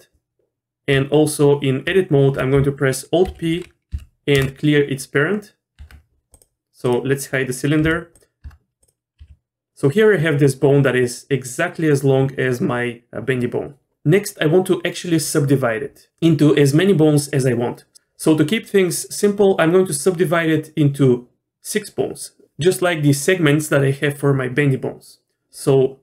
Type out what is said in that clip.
And also in edit mode, I'm going to press Alt-P and clear its parent. So let's hide the cylinder. So here I have this bone that is exactly as long as my bendy bone. Next, I want to actually subdivide it into as many bones as I want. So to keep things simple, I'm going to subdivide it into 6 bones, just like the segments that I have for my bendy bones. So